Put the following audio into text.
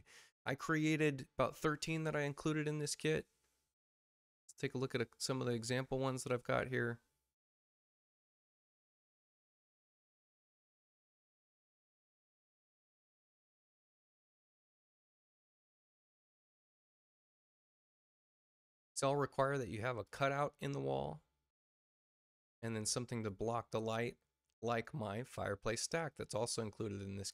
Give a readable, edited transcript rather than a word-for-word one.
I created about 13 that I included in this kit. Let's take a look at some of the example ones that I've got here. These all require that you have a cutout in the wall and then something to block the light, like my fireplace stack that's also included in this